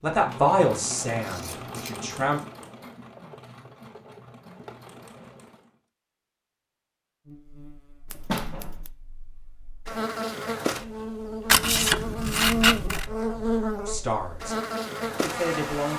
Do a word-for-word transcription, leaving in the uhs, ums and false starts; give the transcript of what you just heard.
Let that vile sand, which you tramp... Stars. They belong